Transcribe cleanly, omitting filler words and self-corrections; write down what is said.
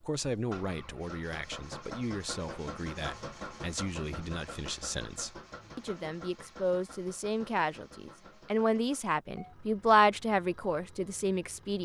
Of course, I have no right to order your actions, but you yourself will agree that, as usually, he did not finish his sentence. Each of them be exposed to the same casualties, and when these happen, be obliged to have recourse to the same expedient.